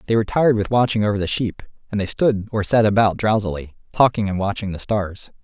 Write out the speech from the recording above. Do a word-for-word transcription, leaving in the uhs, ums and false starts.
They were tired with watching over the sheep, and they stood or sat about drowsily, talking and watching the stars.